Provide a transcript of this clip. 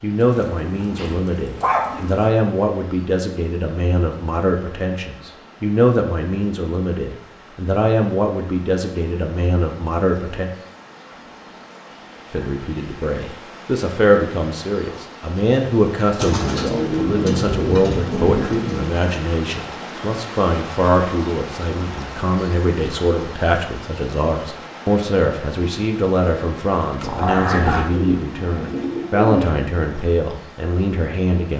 You know that my means are limited, and that I am what would be designated a man of moderate pretensions. You know that my means are limited, and that I am what would be designated a man of moderate pretensions. Finn repeated to Bray. This affair becomes serious. A man who accustoms himself to live in such a world of poetry and imagination must find far too little excitement in a common everyday sort of attachment such as ours. Morcerf has received a letter from Franz announcing his immediate return. Valentine turned pale and leaned her hand against